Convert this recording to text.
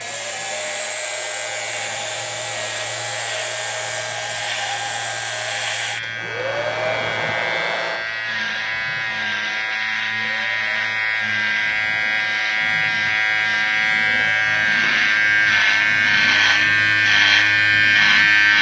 (no speech)